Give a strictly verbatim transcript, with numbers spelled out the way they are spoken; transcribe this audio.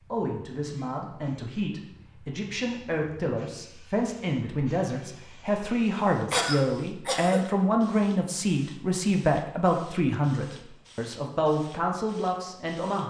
Owing to this mud and to heat, Egyptian earth tillers, fenced in between deserts, have three harvests yearly and from one grain of seed receive back about three hundred of both Council Bluffs and Omaha.